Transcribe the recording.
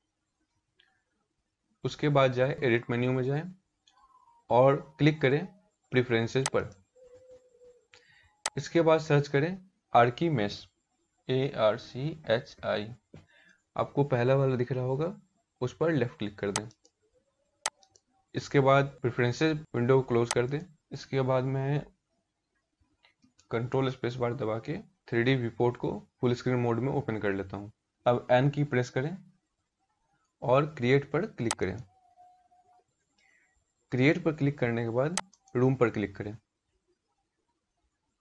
उसके बाद जाए एडिट मेन्यू में जाए और क्लिक करें प्रेफरेंसेस पर। इसके बाद सर्च करें आर्कीमेश, ARCHI, आपको पहला वाला दिख रहा होगा, उस पर लेफ्ट क्लिक कर दें। इसके बाद प्रेफरेंसेस विंडो क्लोज कर दें। इसके बाद मैं कंट्रोल स्पेस बार दबा के 3D व्यूपोर्ट को फुल स्क्रीन मोड में ओपन कर लेता हूं। अब N की प्रेस करें और क्रिएट पर क्लिक करें। क्रिएट पर क्लिक करने के बाद रूम पर क्लिक करें।